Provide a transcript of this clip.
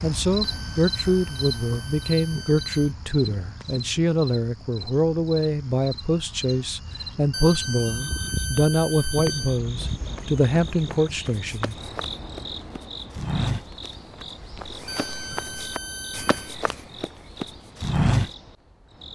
And so Gertrude Woodward became Gertrude Tudor, and she and Alaric were whirled away by a post-chase and post-bow, done out with white bows, to the Hampton Court station.